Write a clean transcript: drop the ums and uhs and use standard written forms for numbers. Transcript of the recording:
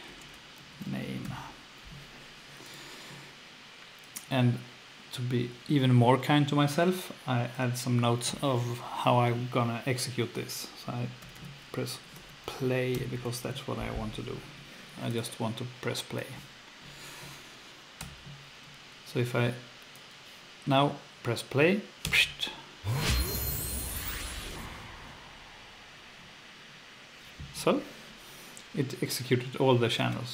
name. And to be even more kind to myself, I add some notes of how I'm gonna execute this. So I press play because that's what I want to do. I just want to press play. So if I now press play, so it executed all the channels.